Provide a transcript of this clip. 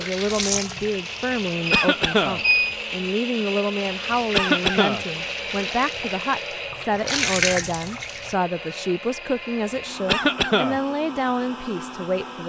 the little man's beard firmly in the open trunk, and leaving the little man howling and lamenting, went back to the hut, set it in order again, saw that the sheep was cooking as it should, and then lay down in peace to wait for